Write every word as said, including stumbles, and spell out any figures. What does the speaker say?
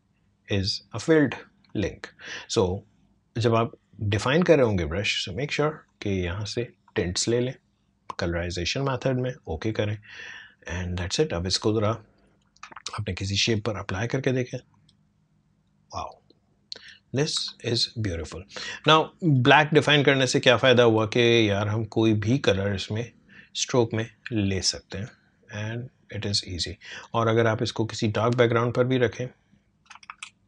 is a filled link. So जब आप define कर रहे होंगे brush, so make sure कि यहाँ से tints ले लें, colorization method में OK करें, and that's it. अब इसको ज़रा अपने किसी shape पर apply करके देखें. Wow, this is beautiful. Now black define करने से क्या फ़ायदा हुआ कि यार हम कोई भी color इसमें stroke में ले सकते हैं, and it is easy. और अगर आप इसको किसी dark background पर भी रखें